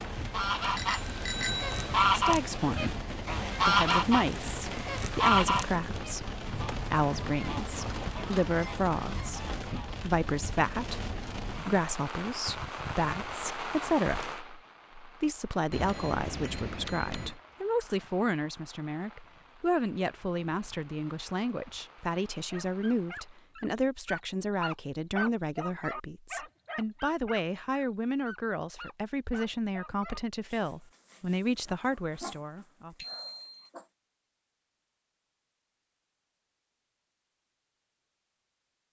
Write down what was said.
Stags spawn. The heads of mice. The eyes of crabs. Owl's brains. Liver of frogs. Viper's fat. Grasshoppers. Bats, etc. These supplied the alkalis which were prescribed. They're mostly foreigners, Mr. Merrick, who haven't yet fully mastered the English language. Fatty tissues are removed and other obstructions eradicated during the regular heartbeats. And by the way, hire women or girls for every position they are competent to fill. When they reach the hardware store...